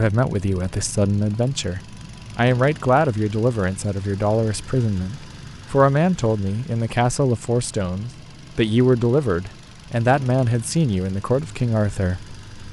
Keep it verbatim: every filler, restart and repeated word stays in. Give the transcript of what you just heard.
have met with you at this sudden adventure. I am right glad of your deliverance out of your dolorous imprisonment. For a man told me, in the castle of Four Stones, that ye were delivered, and that man had seen you in the court of King Arthur.